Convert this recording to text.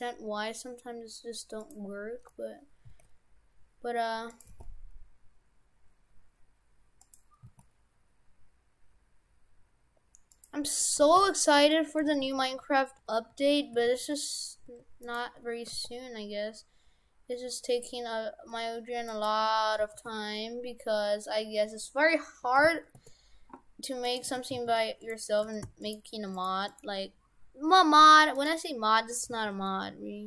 why sometimes just don't work, but I'm so excited for the new Minecraft update, but it's just not very soon, I guess. It's just taking my Adrian a lot of time, because I guess it's very hard to make something by yourself and making a mod. Like, mod, when I say mod, this is not a mod.